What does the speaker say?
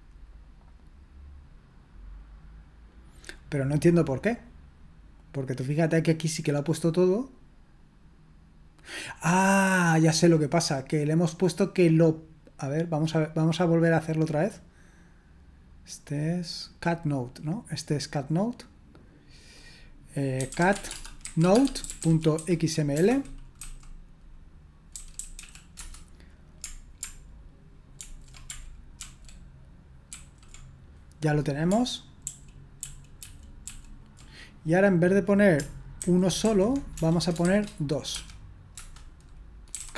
Pero no entiendo por qué. Porque tú fíjate que aquí sí que lo ha puesto todo. Ah, ya sé lo que pasa. Que le hemos puesto que lo... A ver, vamos a volver a hacerlo otra vez. Este es cat note, ¿no? Este es cat note. Cat note.xml. Ya lo tenemos. Y ahora en vez de poner uno solo, vamos a poner dos.